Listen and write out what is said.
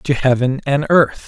to heaven and earth.